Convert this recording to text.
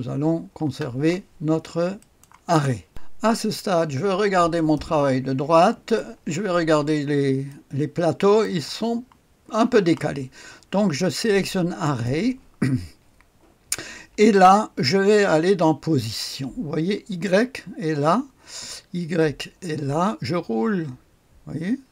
Nous allons conserver notre arrêt. À ce stade, je vais regarder mon travail de droite. Je vais regarder les plateaux. Ils sont un peu décalés. Donc, je sélectionne arrêt. Et là, je vais aller dans position. Vous voyez, Y est là. Y est là. Je roule. Vous voyez,